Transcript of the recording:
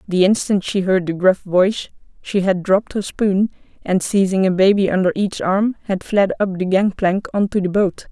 The instant she heard the gruff voice, she had dropped her spoon and, seizing a baby under each arm, had fled up the gangplank onto the boat.